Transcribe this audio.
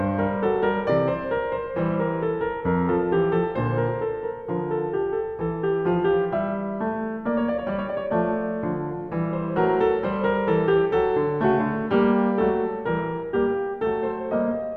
(no speech)